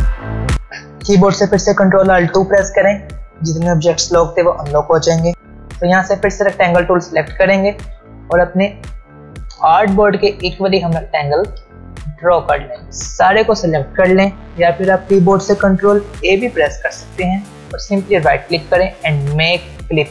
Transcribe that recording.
Keyboard से फिर से Ctrl+Alt+2 प्रेस करें, जितने ऑब्जेक्ट्स लॉक थे वो अनलॉक हो जाएंगे। तो यहाँ से फिर से रेक्टेंगल टूल सेलेक्ट करेंगे और अपने आर्टबोर्ड के इक्वली हम रेक्टेंगल ड्रॉ कर लें। सारे को सिलेक्ट कर लें या फिर आप कीबोर्ड से Ctrl+A भी प्रेस कर सकते हैं और सिंपली राइट क्लिक करें एंड मेक क्लिप